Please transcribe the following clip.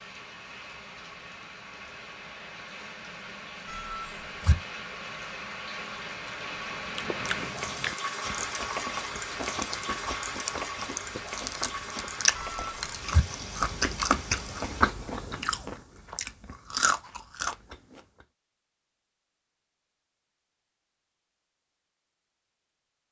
(no speech)